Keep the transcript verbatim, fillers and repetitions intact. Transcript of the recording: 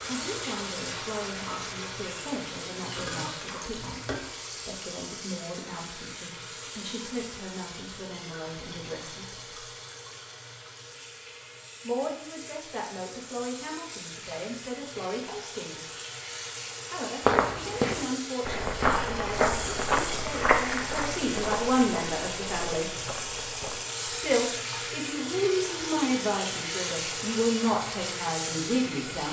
Can you tell me slowly how to pour salt in the metal mug with a pipette? Speculated Maud anxiously, as she slipped her note into an envelope and addressed it. Maud, you addressed that note to Florrie Hamilton today instead of Florrie Hastings. However, is anything unfortunate about the note about this one today referring to her feeling about one member of the family? Still, if you really heed my advice, Matilda, you will not take Harrison with you down